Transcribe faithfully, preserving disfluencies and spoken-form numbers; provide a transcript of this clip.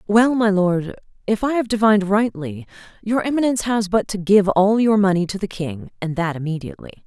"Well, my lord, if I have divined rightly, your eminence has but to give all your money to the king, and that immediately."